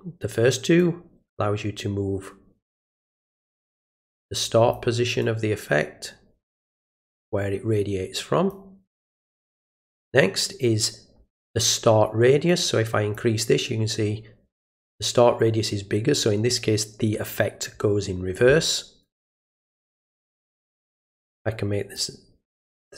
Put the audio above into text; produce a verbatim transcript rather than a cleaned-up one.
The first two allows you to move the start position of the effect, where it radiates from. Next is the start radius. So if I increase this, you can see the start radius is bigger. So in this case, the effect goes in reverse. I can make this the